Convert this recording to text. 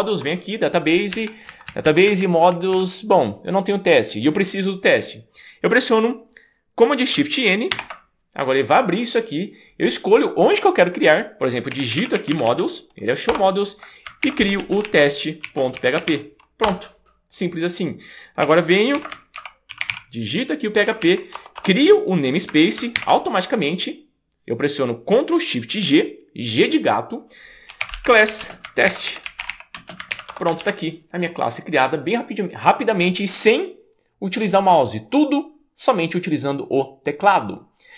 vem aqui, database, modos, bom, eu não tenho teste e eu preciso do teste. Eu pressiono Command Shift N, agora ele vai abrir isso aqui, eu escolho onde que eu quero criar, por exemplo, digito aqui models, ele achou models e crio o teste.php. Pronto, simples assim. Agora venho, digito aqui o PHP, crio o namespace, automaticamente eu pressiono Ctrl Shift G, G de gato, class test. Pronto, está aqui a minha classe criada bem rapidamente e sem utilizar o mouse. Tudo somente utilizando o teclado.